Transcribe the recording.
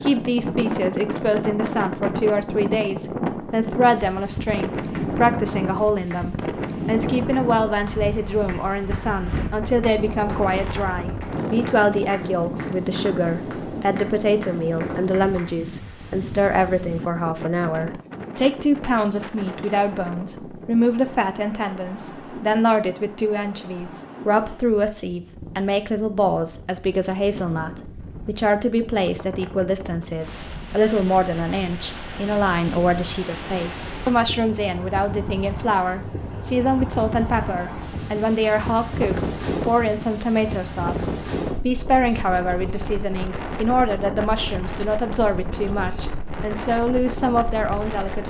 Keep these pieces exposed in the sun for 2 or 3 days, then thread them on a string, practising a hole in them, and keep in a well ventilated room or in the sun until they become quite dry. Beat well the egg yolks with the sugar, add the potato meal and the lemon juice, and stir everything for half an hour. Take 2 pounds of meat without bones, remove the fat and tendons, then lard it with 2 anchovies. Rub through a sieve and make little balls as big as a hazelnut, which are to be placed at equal distances, a little more than an inch, in a line over the sheet of paste. Put the mushrooms in without dipping in flour, season with salt and pepper, and when they are half cooked, pour in some tomato sauce. Be sparing, however, with the seasoning, in order that the mushrooms do not absorb it too much, and so lose some of their own delicate